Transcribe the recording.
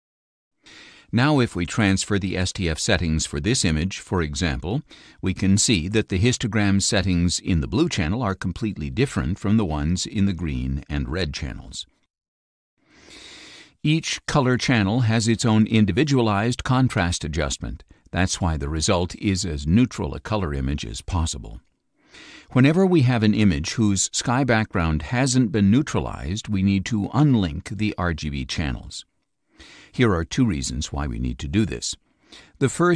Now if we transfer the STF settings for this image, for example, we can see that the histogram settings in the blue channel are completely different from the ones in the green and red channels. Each color channel has its own individualized contrast adjustment. That's why the result is as neutral a color image as possible. Whenever we have an image whose sky background hasn't been neutralized, we need to unlink the RGB channels. Here are two reasons why we need to do this. The first